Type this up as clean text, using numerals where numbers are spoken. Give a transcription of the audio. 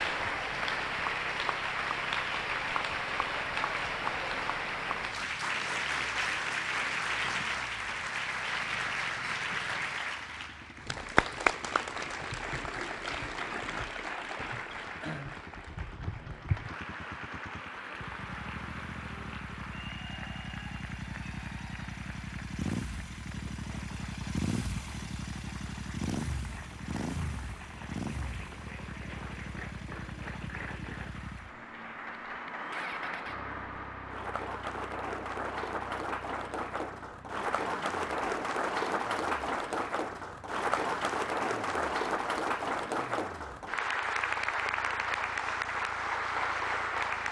(no speech)